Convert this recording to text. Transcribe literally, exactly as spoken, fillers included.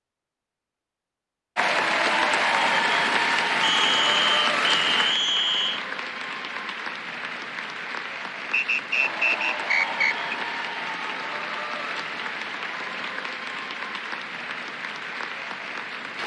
(no speech)